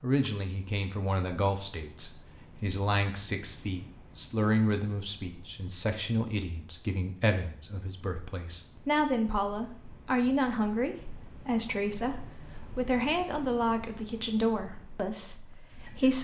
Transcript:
Originally he came from one of the Gulf states, his lank 6 feet, slurring rhythm of speech, and sectional idioms giving evidence of his birthplace. "Now then, Paula, are you not hungry?" asked Teresa, with her hand on the lock of the kitchen door. He